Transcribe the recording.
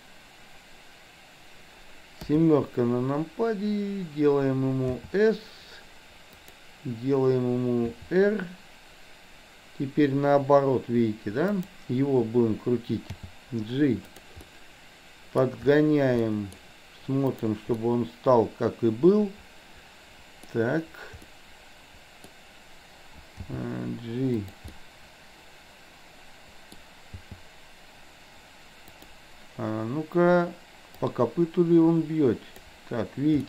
Семерка на нампаде. Делаем ему S. Делаем ему R. Теперь наоборот, видите, да? Его будем крутить. G. Подгоняем. Смотрим, чтобы он стал как и был. Так. G. Ну-ка, по копыту ли он бьет? Так, видите,